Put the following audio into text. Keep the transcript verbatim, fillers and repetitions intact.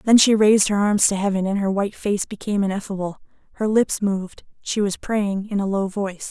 Then she raised her arms to heaven and her white face became ineffable. Her lips moved. She was praying in a low voice.